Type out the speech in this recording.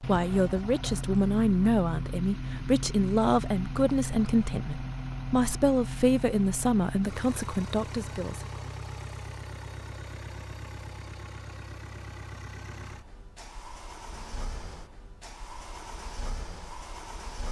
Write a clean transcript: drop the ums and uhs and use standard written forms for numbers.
Why, you're the richest woman I know, Aunt Emmy, rich in love and goodness and contentment. My spell of fever in the summer and the consequent doctor's bills.